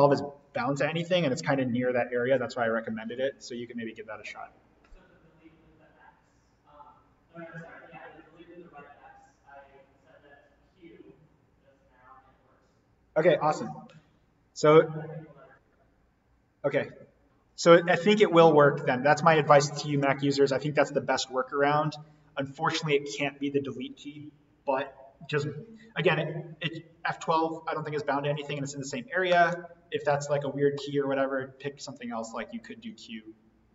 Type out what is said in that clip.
12 is bound to anything, and it's kind of near that area. That's why I recommended it. So you can maybe give that a shot. Okay, awesome. So I think it will work then. That's my advice to you Mac users. I think that's the best workaround. Unfortunately, it can't be the delete key, but just, again, F12 I don't think is bound to anything, and it's in the same area. If that's like a weird key or whatever, pick something else, like you could do Q.